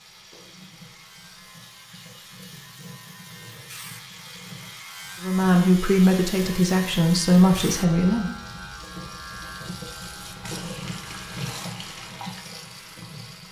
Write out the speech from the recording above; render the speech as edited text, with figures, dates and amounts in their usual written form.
A man who premeditated his actions so much as Henry Lamb.